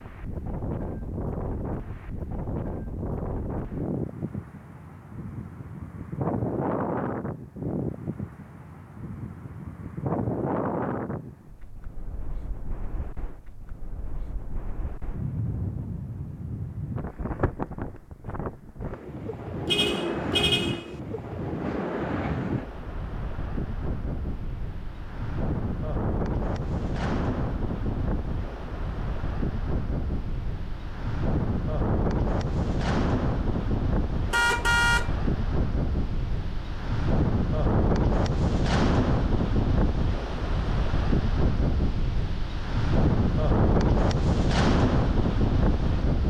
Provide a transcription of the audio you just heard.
(no speech)